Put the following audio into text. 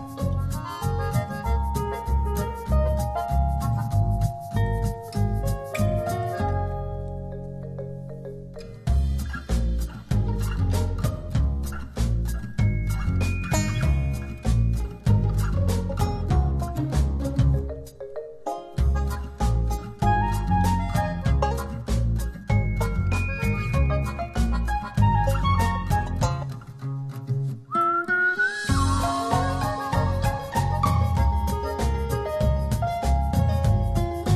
(no speech)